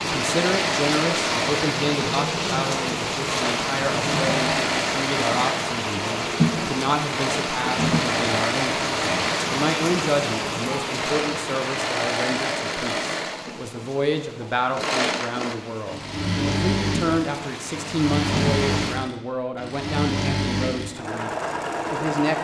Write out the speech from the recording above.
Considerate, generous, open-handed hospitality which the entire Australian treated our officers and men could not have been surpassed within our own. In my own judgment, the most important service that I rendered to peace was the voyage of the Battle Fleet around the world. When the fleet returned after its 16-month voyage around the world, I went down to Hampton Roads to greet. With his neck